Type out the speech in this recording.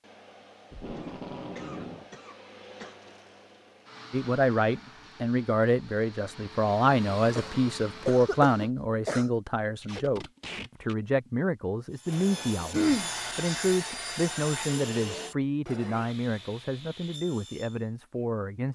What I write and regard it very justly, for all I know, as a piece of poor clowning or a single tiresome joke. To reject miracles is the new theology, but in truth, this notion that it is free to deny miracles has nothing to do with the evidence for or against